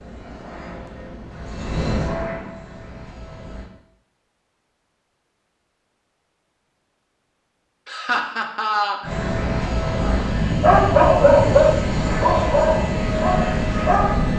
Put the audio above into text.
(no speech)